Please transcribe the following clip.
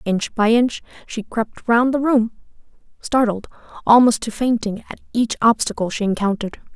Inch by inch, she crept round the room, startled almost to fainting at each obstacle she encountered.